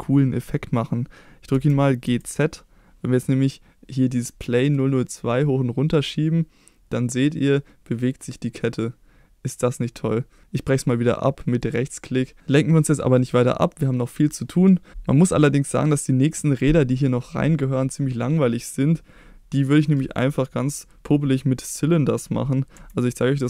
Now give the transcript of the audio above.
coolen Effekt machen. Ich drücke ihn mal GZ. Wenn wir jetzt nämlich hier dieses Plane 002 hoch und runter schieben, dann seht ihr, bewegt sich die Kette. Ist das nicht toll? Ich breche es mal wieder ab mit Rechtsklick. Lenken wir uns jetzt aber nicht weiter ab, wir haben noch viel zu tun. Man muss allerdings sagen, dass die nächsten Räder, die hier noch reingehören, ziemlich langweilig sind. Die würde ich nämlich einfach ganz popelig mit Cylinders machen. Also ich zeige euch das